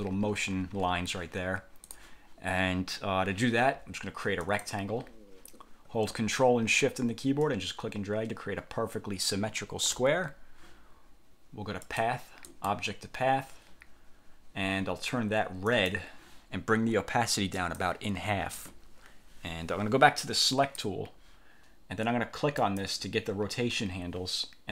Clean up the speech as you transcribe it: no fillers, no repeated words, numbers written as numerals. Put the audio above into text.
little motion lines right there. And to do that, I'm just going to create a rectangle. Hold Control and Shift in the keyboard and just click and drag to create a perfectly symmetrical square. We'll go to Path, Object to Path, and I'll turn that red and bring the opacity down about in half. And I'm going to go back to the Select tool, and then I'm going to click on this to get the rotation handles.